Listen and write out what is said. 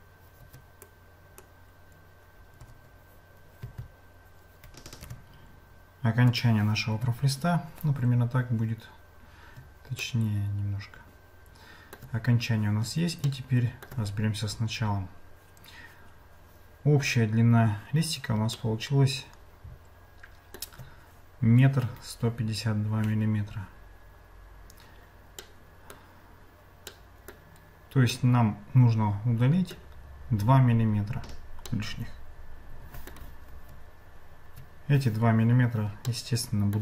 Окончание нашего профлиста, ну, примерно так будет, точнее немножко. Окончание у нас есть, и теперь разберемся с началом. Общая длина листика у нас получилась 1,152 миллиметра. То есть нам нужно удалить 2 миллиметра лишних. Эти 2 миллиметра, естественно, будут